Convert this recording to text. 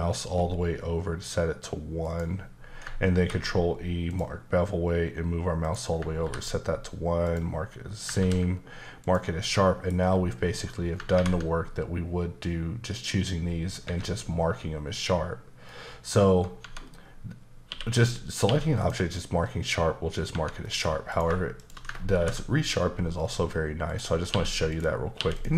mouse all the way over to set it to 1, and then Control E, mark bevel weight, and move our mouse all the way over, set that to 1, mark it as seam, mark it as sharp, and now we've basically have done the work that we would do just choosing these and just marking them as sharp. So just selecting an object, just marking sharp, will just mark it as sharp. However, the resharpen is also very nice, so I just want to show you that real quick.